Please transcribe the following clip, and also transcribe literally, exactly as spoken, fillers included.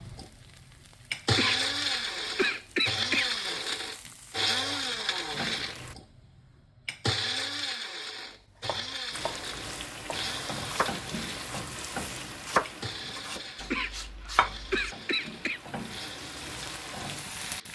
(no speech)